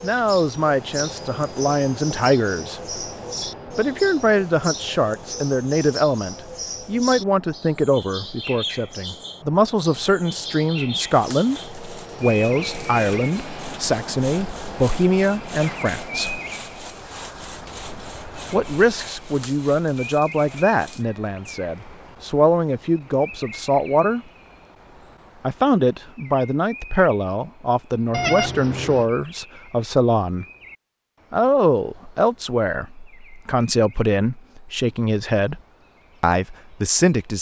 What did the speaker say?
Now's my chance to hunt lions and tigers. But if you're invited to hunt sharks in their native element, you might want to think it over before accepting. The mussels of certain streams in Scotland, Wales, Ireland, Saxony, Bohemia, and France. What risks would you run in a job like that? Ned Land said, swallowing a few gulps of salt water. I found it by the 9th parallel off the northwestern shores of Ceylon. Oh, elsewhere, Conseil put in, shaking his head. The Syndic